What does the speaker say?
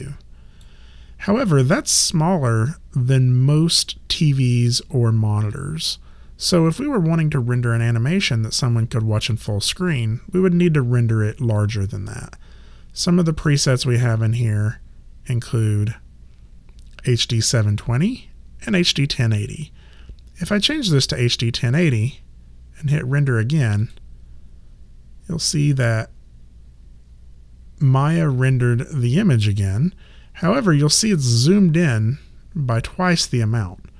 However, that's smaller than most TVs or monitors. So if we were wanting to render an animation that someone could watch in full screen, we would need to render it larger than that. Some of the presets we have in here include HD 720 and HD 1080. If I change this to HD 1080 and hit render again, you'll see that Maya rendered the image again. However, you'll see it's zoomed in by twice the amount.